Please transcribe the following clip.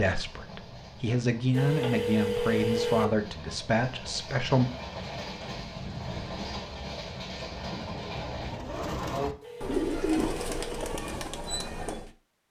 Desperate, he has again and again prayed his father to dispatch a special